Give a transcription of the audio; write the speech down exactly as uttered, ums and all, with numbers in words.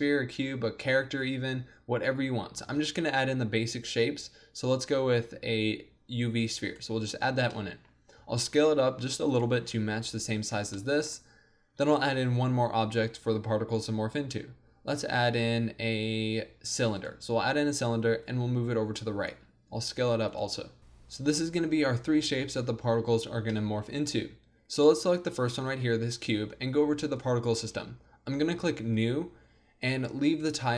sphere, a cube, a character even, whatever you want. So I'm just going to add in the basic shapes. So let's go with a U V sphere. So we'll just add that one in. I'll scale it up just a little bit to match the same size as this. Then I'll add in one more object for the particles to morph into. Let's add in a cylinder. So we'll add in a cylinder and we'll move it over to the right. I'll scale it up also. So this is going to be our three shapes that the particles are going to morph into. So let's select the first one right here, this cube, and go over to the particle system. I'm going to click New and leave the type